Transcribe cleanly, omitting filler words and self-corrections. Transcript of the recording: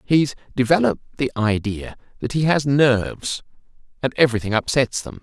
He's developed the idea that he has nerves, and everything upsets them.